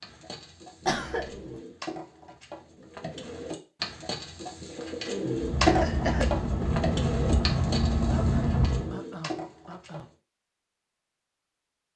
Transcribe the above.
(no speech)